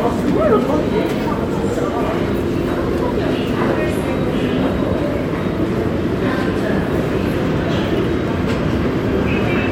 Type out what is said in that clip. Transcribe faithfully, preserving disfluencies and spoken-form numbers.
(no speech)